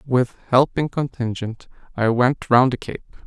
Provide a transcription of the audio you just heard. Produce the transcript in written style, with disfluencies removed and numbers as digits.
With helping contingent, I went round the Cape.